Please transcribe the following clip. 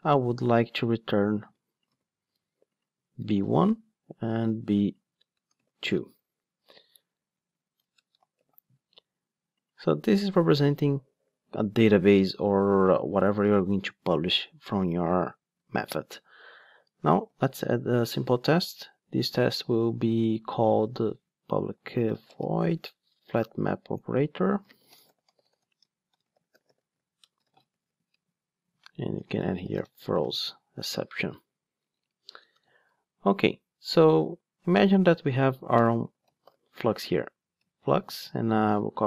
I would like to return B1 and B2. So this is representing a database or whatever you're going to publish from your method. Now let's add a simple test. This test will be called public void flat map operator, and you can add here throws exception. Okay, so imagine that we have our own Flux here, Flux, and we'll call